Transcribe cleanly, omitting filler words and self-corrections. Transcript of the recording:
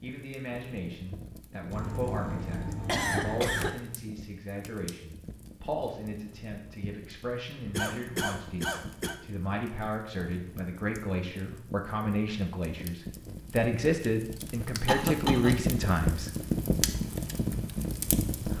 Even the imagination, that wonderful architect, involves tendencies to exaggeration, palls in its attempt to give expression in measured quantities to the mighty power exerted by the great glacier or combination of glaciers that existed in comparatively recent times.